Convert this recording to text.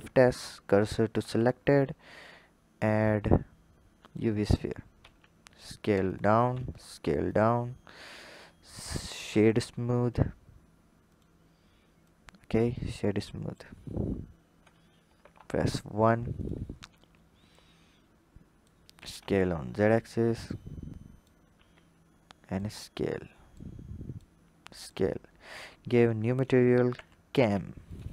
test, cursor to selected, add UV sphere, scale down, shade smooth. Okay, shade smooth, press 1, scale on z-axis and scale. Give new material cam,